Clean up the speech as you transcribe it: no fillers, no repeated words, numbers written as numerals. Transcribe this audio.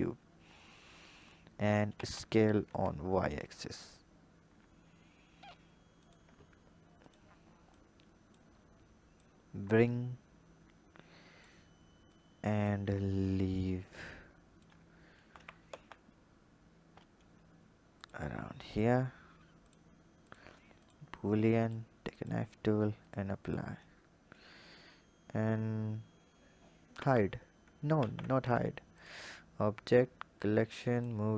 cube and scale on y-axis. Bring and leave around here. Boolean, take a knife tool and apply and hide. No, not hide. Object collection, move